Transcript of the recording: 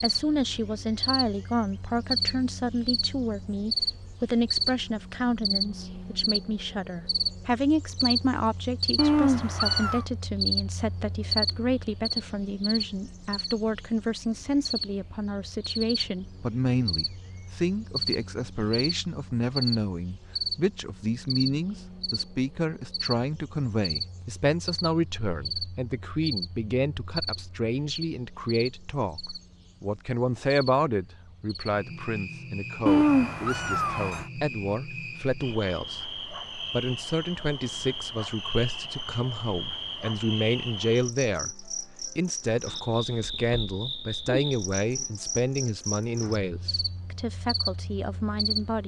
As soon as she was entirely gone, Parker turned suddenly toward me with an expression of countenance which made me shudder. Having explained my object, he expressed himself indebted to me and said that he felt greatly better from the immersion, afterward conversing sensibly upon our situation. But mainly, think of the exasperation of never knowing which of these meanings the speaker is trying to convey. The Spencers now returned, and the Queen began to cut up strangely and create talk. "What can one say about it?" replied the Prince in a cold, listless tone. Edward fled to Wales, but in 1326 was requested to come home and remain in jail there, instead of causing a scandal by staying away and spending his money in Wales. Active faculty of mind and body.